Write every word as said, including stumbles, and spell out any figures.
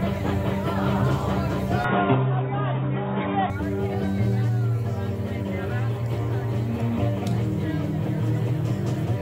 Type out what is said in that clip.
(no speech)